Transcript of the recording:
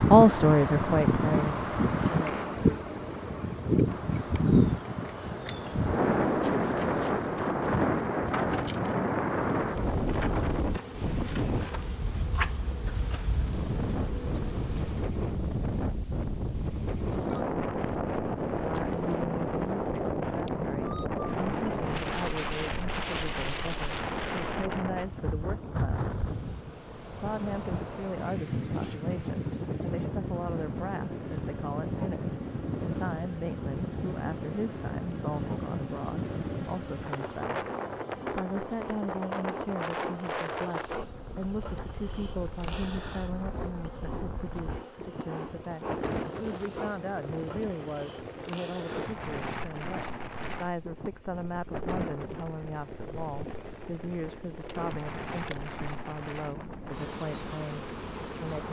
All stories are quite brave. But merchandise for the working class. Claude Hampton's a purely artisan population, and they stuff a lot of their brass, as they call it, in it. In time, Maitland, who after his time has also gone abroad, also comes back. Fargo sat down again in the chair which he had just left, and looked at the two people upon whom his silent announcement had produced such a curious effect. As soon as we found out who he really was, we had all the particulars turned up. His eyes were fixed on a map of London that hung on the opposite wall. His ears heard the throbbing of the printing machine far below. It was quite plain. When they